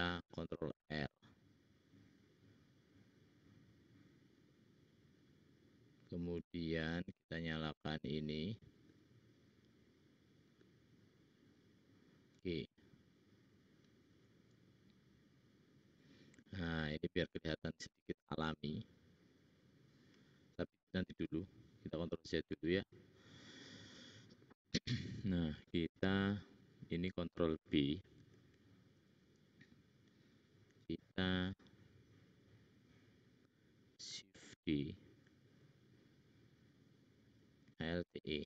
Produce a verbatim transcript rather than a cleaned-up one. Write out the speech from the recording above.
Ctrl R. Kemudian kita nyalakan ini. Oke. Nah, ini biar kelihatan sedikit alami. Tapi nanti dulu kita Ctrl Z dulu ya. Nah, kita ini Ctrl B. Kita Shift D. L T E.